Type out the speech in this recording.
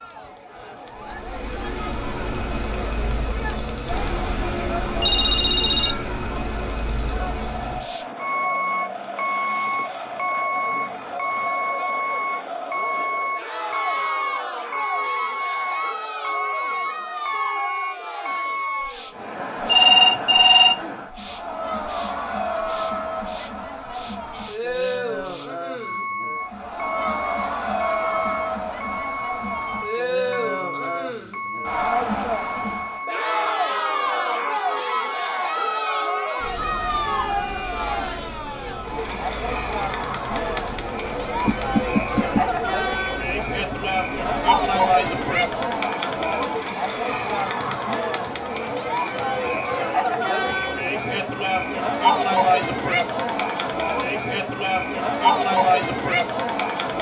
Boo. Mm-mm. Boo. Mm-mm. Okay, we got the bathroom. Good finalize the first. Okay, we got the bathroom. Good finalize the first. Okay, we got the bathroom. Good finalize the first.